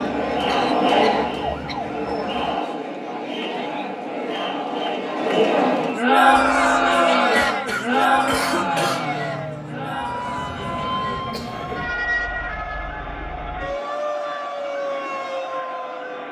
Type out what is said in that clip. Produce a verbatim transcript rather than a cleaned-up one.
(no speech)